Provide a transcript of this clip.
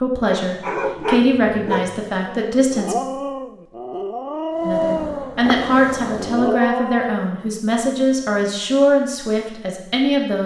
pleasure, Katie recognized the fact that distance and that hearts have a telegraph of their own whose messages are as sure and swift as any of those